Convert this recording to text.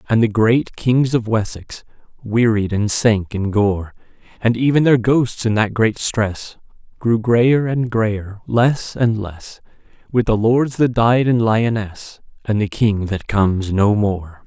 And the great kings of Wessex wearied and sank in gore, and even their ghosts in that great stress grew greyer and greyer, less and less, with the lords that died in Lyonesse, and the king that comes no more.